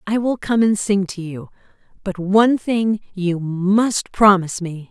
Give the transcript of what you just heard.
I will come and sing to you, but one thing you must promise me."